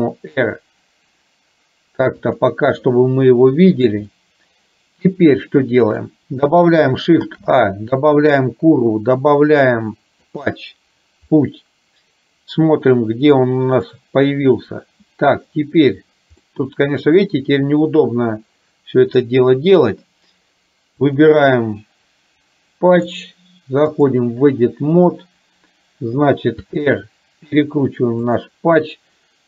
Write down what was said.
как-то пока, чтобы мы его видели. Теперь что делаем? Добавляем Shift-A, добавляем курву, добавляем патч, путь. Смотрим, где он у нас появился. Так, теперь, тут, конечно, видите, теперь неудобно все это дело делать. Выбираем патч, заходим в Edit Mode, значит R, перекручиваем наш патч.